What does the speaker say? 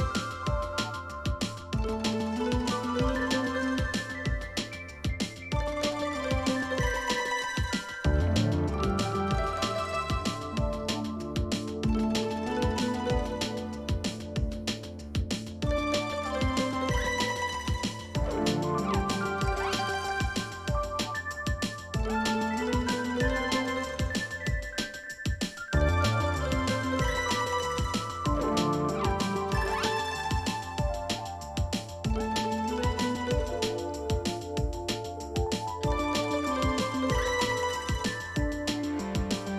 (no speech)